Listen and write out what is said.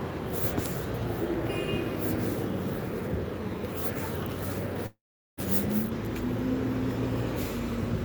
(no speech)